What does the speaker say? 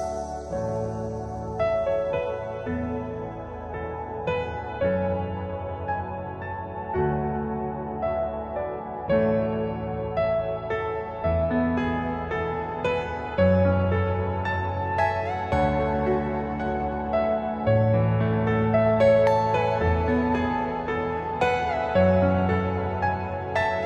(no speech)